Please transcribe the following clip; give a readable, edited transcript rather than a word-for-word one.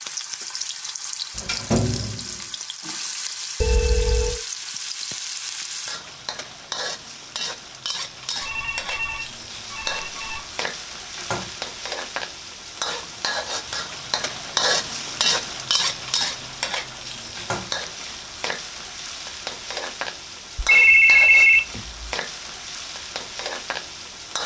(no speech)